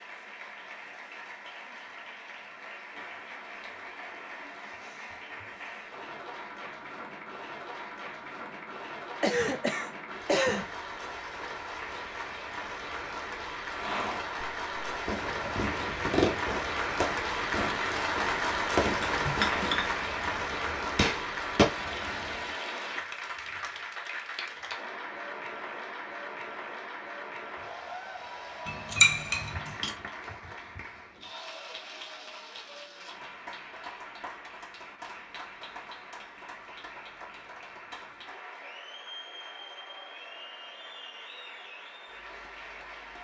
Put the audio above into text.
(no speech)